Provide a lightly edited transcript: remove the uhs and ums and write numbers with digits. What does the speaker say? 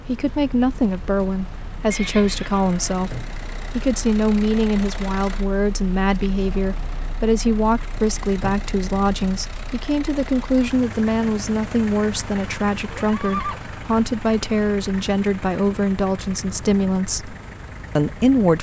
He could make nothing of Berwin, as he chose to call himself. He could see no meaning in his wild words and mad behavior, but as he walked briskly back to his lodgings, he came to the conclusion that the man was nothing worse than a tragic drunkard, haunted by terrors engendered by overindulgence in stimulants. An inward